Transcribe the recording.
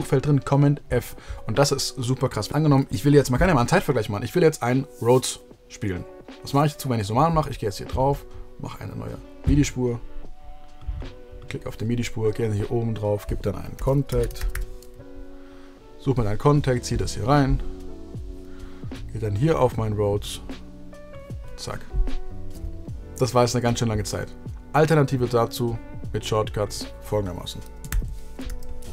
Suchfeld drin, Command F. Und das ist super krass. Angenommen, ich will jetzt, man kann ja mal einen Zeitvergleich machen. Ich will jetzt ein Roads spielen. Was mache ich dazu, wenn ich es normal mache? Ich gehe jetzt hier drauf, mache eine neue MIDI-Spur. Klick auf die MIDI-Spur, gehe hier oben drauf, gebe dann einen Contact. Suche mir einen Contact, ziehe das hier rein. Gehe dann hier auf meinen Roads. Zack. Das war jetzt eine ganz schön lange Zeit. Alternative dazu mit Shortcuts folgendermaßen.